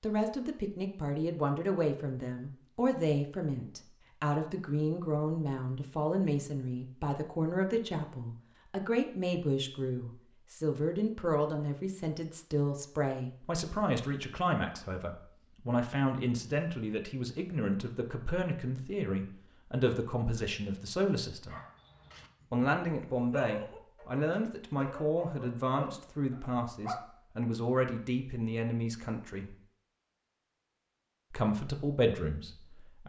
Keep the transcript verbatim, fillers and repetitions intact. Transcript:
The rest of the picnic party had wandered away from them, or they from it. Out of the green grown mound of fallen masonry by the corner of the chapel a great maybush grew, silvered and pearled on every scented still spray. My surprise reached a climax, however, when I found incidentally that he was ignorant of the Copernican theory and of the composition of the solar system. On landing at Bombay, I learned that my corps had advanced through the passes and was already deep in the enemy's country. Comfortable bedrooms